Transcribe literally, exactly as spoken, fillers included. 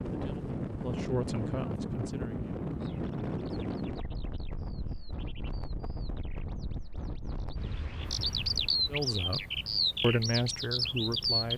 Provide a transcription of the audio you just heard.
the gentleman plus shorts and cutoffs, considering you. Fills up. Gordon Mastrier, who replied,